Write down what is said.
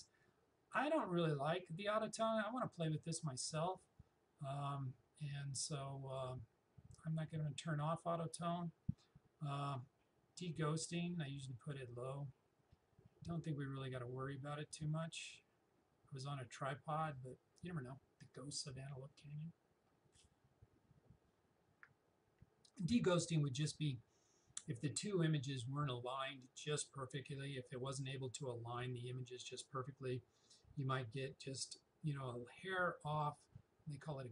I don't really like the Autotone. I want to play with this myself, and so I'm not going to turn off Autotone. Deghosting, I usually put it low. Don't think we really got to worry about it too much. I was on a tripod, but you never know. The ghosts of Antelope Canyon. Deghosting would just be if the two images weren't aligned just perfectly. If it wasn't able to align the images just perfectly, you might get just, you know, a hair off. They call it a